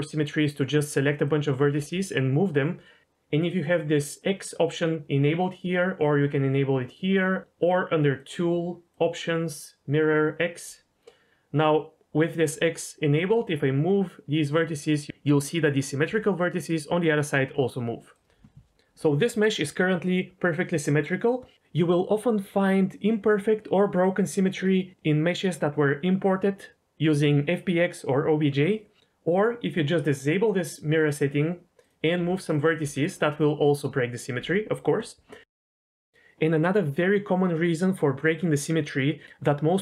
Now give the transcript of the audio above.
symmetry is to just select a bunch of vertices and move them. And if you have this X option enabled here, or you can enable it here, or under Tool, Options, Mirror X. Now, with this X enabled, if I move these vertices, you'll see that the symmetrical vertices on the other side also move. So this mesh is currently perfectly symmetrical. You will often find imperfect or broken symmetry in meshes that were imported using FBX or OBJ, or if you just disable this mirror setting and move some vertices, that will also break the symmetry, of course. And another very common reason for breaking the symmetry that most